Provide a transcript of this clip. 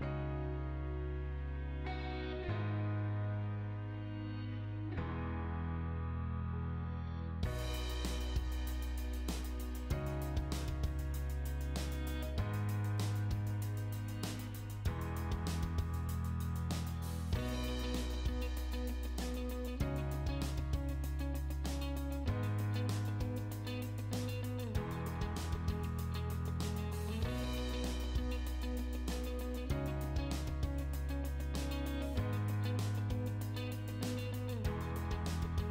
(no speech)